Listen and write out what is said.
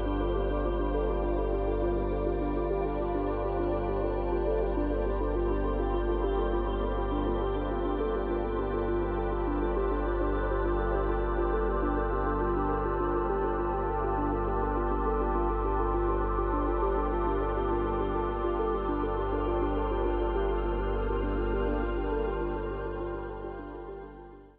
(no speech)